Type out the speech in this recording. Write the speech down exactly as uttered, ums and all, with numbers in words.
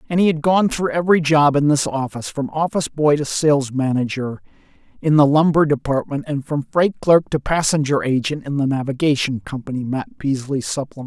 And he had gone through every job in this office, from office boy to sales manager in the lumber department, and from freight clerk to passenger agent in the navigation company, Matt Peasley supplemented.